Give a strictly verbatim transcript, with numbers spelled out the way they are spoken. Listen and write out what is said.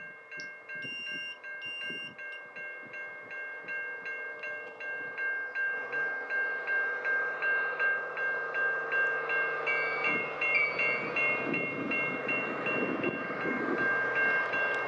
(no speech)